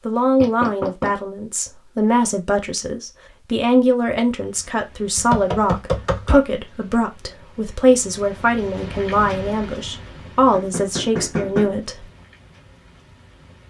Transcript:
The long line of battlements, the massive buttresses, the angular entrance cut through solid rock, crooked, abrupt, with places where fighting men can lie in ambush, all is as Shakespeare knew it.